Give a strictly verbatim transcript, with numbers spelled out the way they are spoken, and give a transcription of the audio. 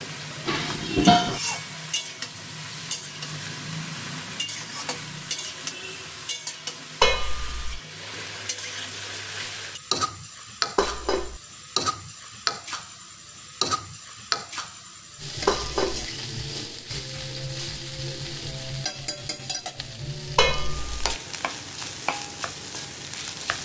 (no speech)